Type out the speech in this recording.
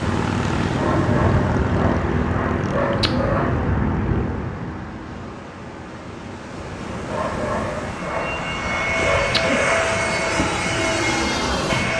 (no speech)